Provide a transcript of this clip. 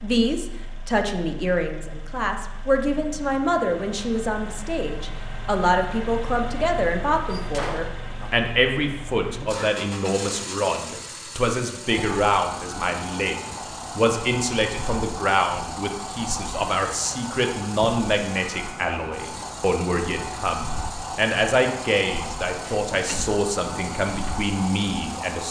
These, touching the earrings and clasp, were given to my mother when she was on the stage. A lot of people clubbed together and bought them for her. And every foot of that enormous rod, 'twas as big around as my leg, was insulated from the ground with pieces of our secret non-magnetic alloy, onward yet come. And as I gazed, I thought I saw something come between me and a